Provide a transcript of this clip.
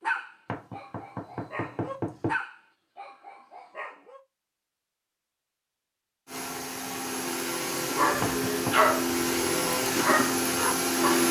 (no speech)